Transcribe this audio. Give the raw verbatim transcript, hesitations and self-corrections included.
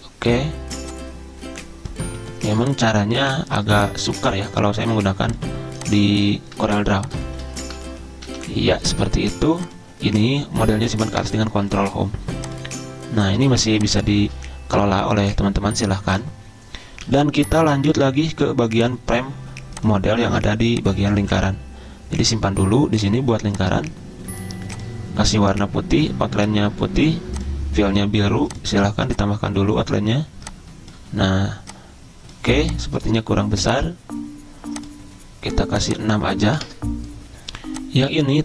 Oke, memang caranya agak sukar ya kalau saya menggunakan di CorelDRAW. Iya, seperti itu. Ini modelnya simpan ke atas dengan Control Home. Nah, ini masih bisa dikelola oleh teman-teman, silahkan. Dan kita lanjut lagi ke bagian frame model yang ada di bagian lingkaran. Jadi simpan dulu di sini buat lingkaran. Kasih warna putih, outline-nya putih, fill-nya biru. Silahkan ditambahkan dulu outline-nya. Nah, oke, okay, sepertinya kurang besar. Kita kasih enam aja. Yang ini